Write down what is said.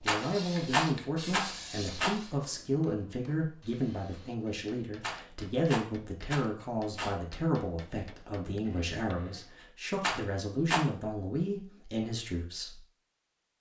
reliable reinforcements, and the proof of skill and vigor given by the English leader, together with the terror caused by the terrible effect of the English arrows, shook the resolution of Don Louis and his troops.